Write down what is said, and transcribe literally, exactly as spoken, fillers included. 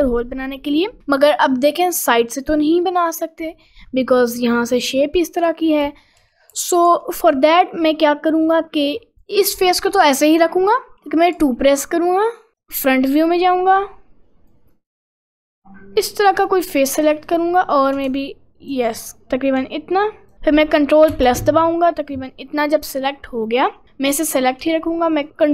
Whole बनाने के लिए। मगर अब देखें साइड से तो नहीं बना सकते बिकॉज यहाँ से शेप इस तरह की है। सो फॉर दैट मैं क्या करूँगा कि इस फेस को तो ऐसे ही रखूँगा, कि मैं टू प्रेस करूँगा, फ्रंट व्यू में जाऊँगा, इस तरह का कोई फेस सेलेक्ट करूँगा और मे बी यस तकरीबन इतना। फिर मैं कंट्रोल प्लस दबाऊँगा, तकरीबन इतना जब सेलेक्ट हो गया मैं इसे सेलेक्ट ही रखूँगा। मैं